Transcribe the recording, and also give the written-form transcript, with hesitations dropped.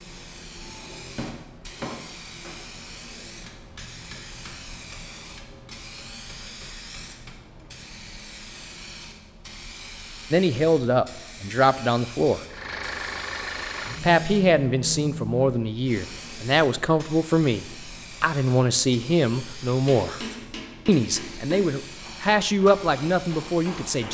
Then he held it up and dropped it on the floor. Pap, he hadn't been seen for more than a year, and that was comfortable for me. I didn't want to see him no more. And they would hash you up like nothing before you could say